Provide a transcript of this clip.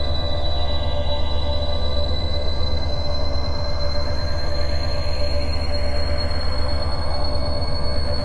(no speech)